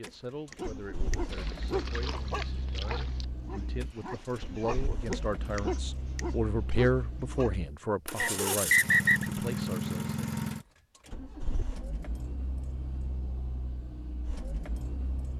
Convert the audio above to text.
get settled, whether it will be separated when this is done, intent with the first blow against our tyrants, or to prepare beforehand for a popular right to place ourselves there.